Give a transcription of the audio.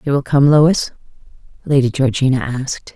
"You will come, Lois?" Lady Georgina asked.